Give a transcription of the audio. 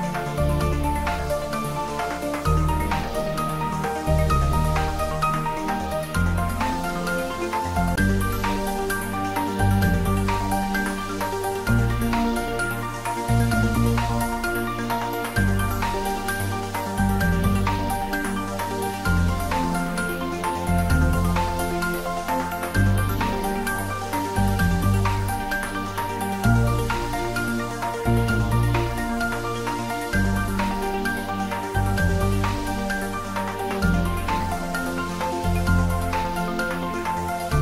(no speech)